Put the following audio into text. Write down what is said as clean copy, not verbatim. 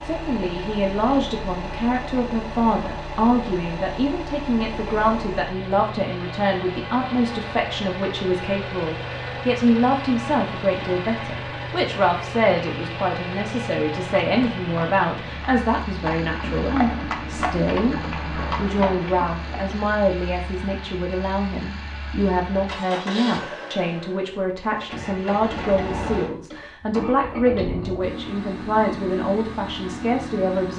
Secondly, he enlarged upon the character of her father, arguing that even taking it for granted that he loved her in return with the utmost affection of which he was capable, yet he loved himself a great deal better, which Ralph said it was quite unnecessary to say anything more about, as that was very natural. Still, rejoined Ralph, as mildly as his nature would allow him, you have not heard the lamp chain to which were attached some large gold seals, and a black ribbon into which, in compliance with an old fashion scarcely ever